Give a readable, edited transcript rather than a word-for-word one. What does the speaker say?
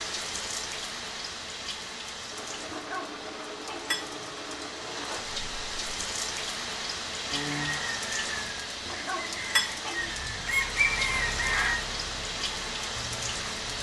(no speech)